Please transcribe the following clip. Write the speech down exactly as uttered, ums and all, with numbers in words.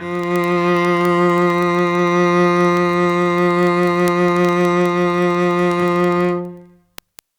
(no speech)